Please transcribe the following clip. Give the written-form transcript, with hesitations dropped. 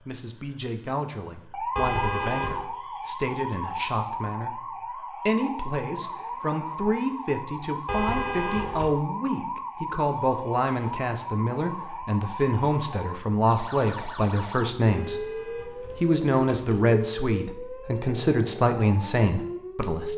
Mrs. B.J. Gougerly, wife of the banker, stated in a shocked manner, "Any place from $3.50 to $5.50 a week." He called both Lyman Cass the miller and the Finn homesteader from Lost Lake by their first names. He was known as the Red Swede and considered slightly insane, but a